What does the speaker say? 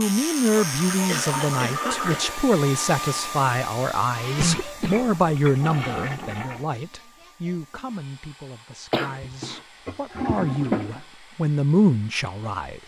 meaner beauties of the night, which poorly satisfy our eyes, more by your number than your light, you common people of the skies, what are you when the moon shall rise?